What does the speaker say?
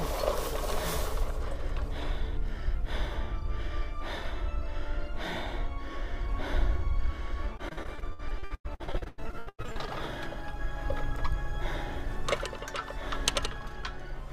(no speech)